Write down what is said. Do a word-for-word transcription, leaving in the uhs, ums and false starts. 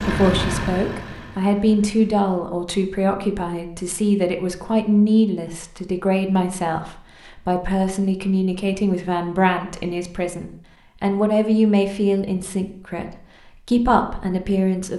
Before she spoke, I had been too dull or too preoccupied to see that it was quite needless to degrade myself by personally communicating with Van Brandt in his prison. And whatever you may feel in secret, keep up an appearance of